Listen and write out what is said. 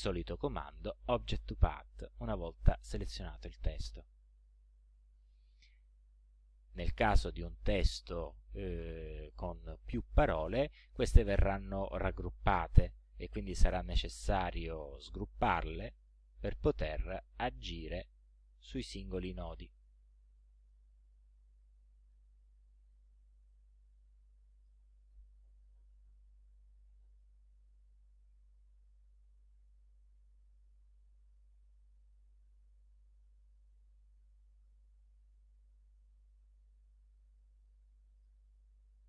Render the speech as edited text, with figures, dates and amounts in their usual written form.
solito comando object to path una volta selezionato il testo. Nel caso di un testo con più parole, queste verranno raggruppate e quindi sarà necessario sgrupparle per poter agire sui singoli nodi.